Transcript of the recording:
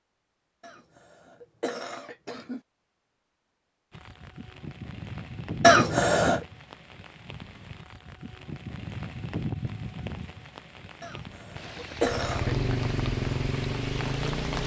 (no speech)